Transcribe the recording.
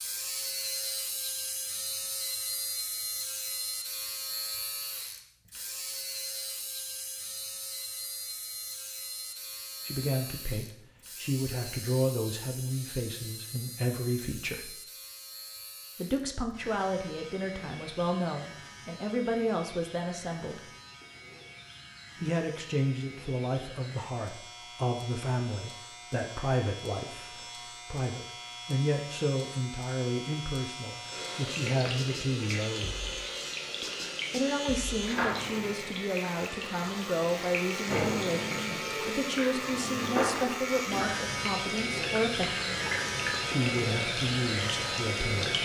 She began to paint. She would have to draw those heavenly faces in every feature. The Duke's punctuality at dinner time was well known, and everybody else was then assembled. He had exchanged it for the life of the heart, of the family, that private life, private, and yet so entirely impersonal, which he had hitherto loathed. It had always seemed that she was to be allowed to come and go by reason of the relationship, but that she was to receive no special mark of confidence or affection. She would have to use her opinion.